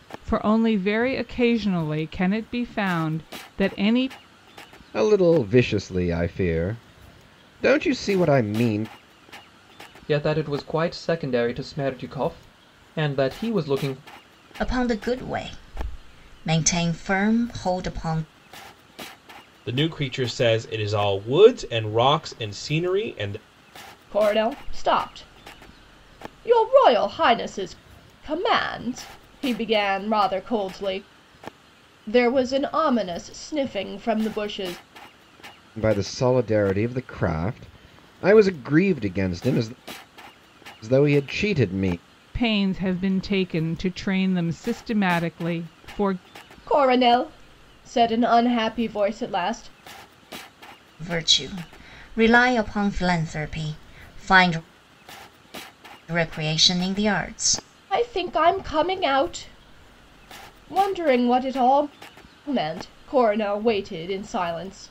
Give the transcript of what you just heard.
for only very occasionally can it be found that any... A little viciously, I fear. Don't you see what I mean? Yet that it was quite secondary to Smerdukov, and that he was looking upon the good way. Maintain firm hold upon... The new creature says it is all woods and rocks and scenery and... Coronel stopped. Your Royal Highness's commands, he began rather coldly. There was an ominous sniffing from the bushes. By the solidarity of the craft, I was aggrieved against him as though he had cheated me. Pains have been taken to train them systematically for... Coronel, said an unhappy voice at last. Virtue. Rely upon philanthropy. Find recreation in the arts. I think I'm coming out. Wondering what it all meant, Coronel waited in silence.